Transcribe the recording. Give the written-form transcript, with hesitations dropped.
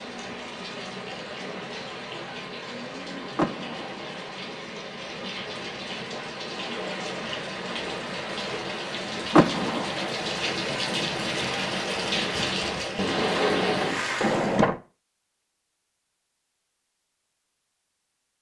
(no speech)